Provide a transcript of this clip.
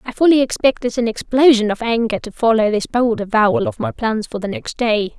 I fully expected an explosion of anger to follow this bold avowal of my plans for the next day.